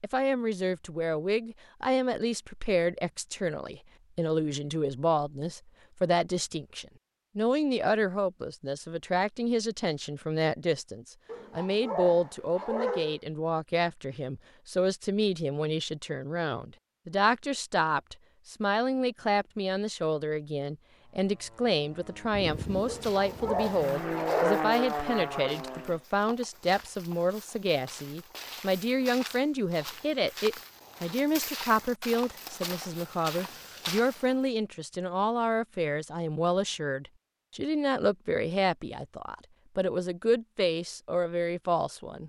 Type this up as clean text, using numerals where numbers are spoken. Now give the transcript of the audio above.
If I am reserved to wear a wig, I am at least prepared externally, in allusion to his baldness, for that distinction. Knowing the utter hopelessness of attracting his attention from that distance, I made bold to open the gate and walk after him, so as to meet him when he should turn round. The doctor stopped, smilingly clapped me on the shoulder again, and exclaimed with a triumph most delightful to behold, as if I had penetrated to the profoundest depths of mortal sagacity, "My dear young friend, you have hit it! My dear Mr. Copperfield," said Mrs. Micawber, "of your friendly interest in all our affairs I am well assured." She did not look very happy, I thought, but it was a good face or a very false one.